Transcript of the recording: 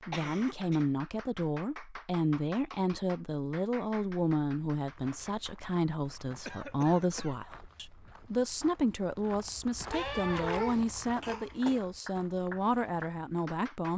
Then came a knock at the door, and there entered the little old woman who had been such a kind hostess for all this while. The Snapping Turtle was mistaken, though, when he said that the Eels and the Water Adder had no backbone.